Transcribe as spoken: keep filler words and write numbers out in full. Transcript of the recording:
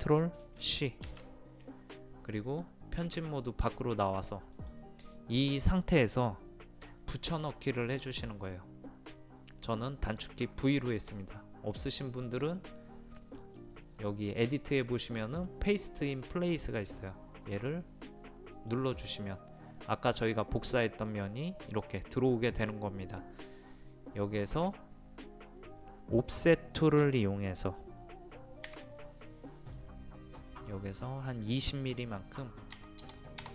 컨트롤 씨, 그리고 편집 모드 밖으로 나와서 이 상태에서 붙여넣기를 해주시는 거예요. 저는 단축키 V로 했습니다. 없으신 분들은 여기 에디트에 보시면은 페이스트 인 플레이스가 있어요. 얘를 눌러주시면 아까 저희가 복사했던 면이 이렇게 들어오게 되는 겁니다. 여기에서 옵셋 툴을 이용해서 여기서 한 이십 밀리미터만큼